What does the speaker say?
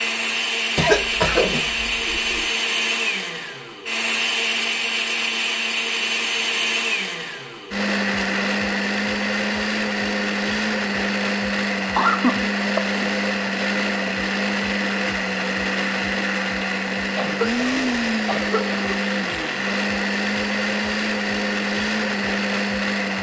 (no speech)